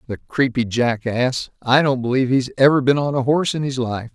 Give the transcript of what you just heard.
The creepy jackass. I don't believe he's ever been on a horse in his life.